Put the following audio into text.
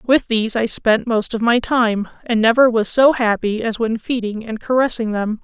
With these I spent most of my time, and never was so happy as when feeding and caressing them.